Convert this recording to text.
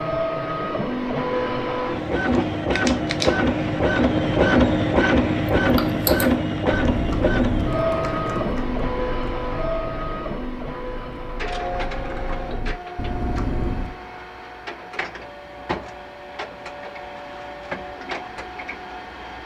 (no speech)